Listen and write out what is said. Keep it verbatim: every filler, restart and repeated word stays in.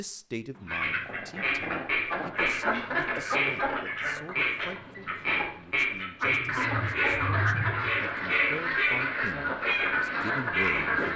this state of mind fatigued him. He perceived with dismay that the sort of frightful power which the injustice of his misfortune had conferred upon him was giving way within